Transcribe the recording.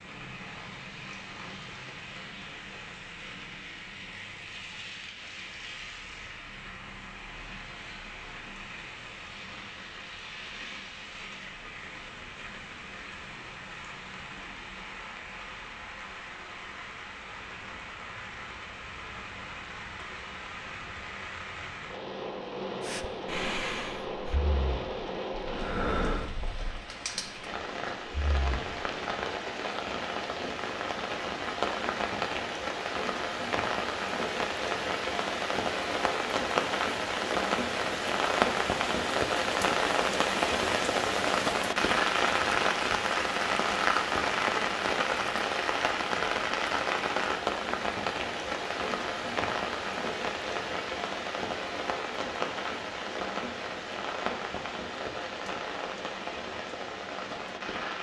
(no speech)